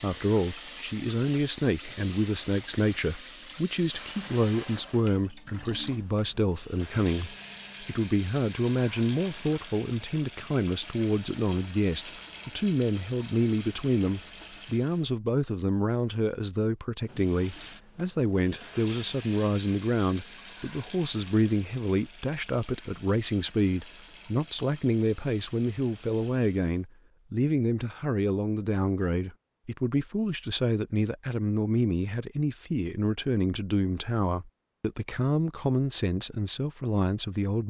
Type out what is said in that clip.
After all, she is only a snake, and with a snake's nature, which is to keep low and squirm and proceed by stealth and cunning, it would be hard to imagine more thoughtful and tender kindness towards an honoured guest. The two men held Mimi between them, the arms of both of them round her as though protectingly. As they went, there was a sudden rise in the ground, but the horses, breathing heavily, dashed up it at racing speed, not slackening their pace when the hill fell away again, leaving them to hurry along the downgrade. It would be foolish to say that neither Adam nor Mimi had any fear in returning to Doom Tower, that the calm common sense and self-reliance of the old